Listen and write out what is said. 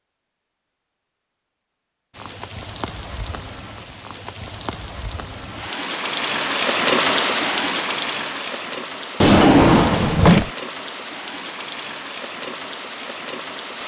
(no speech)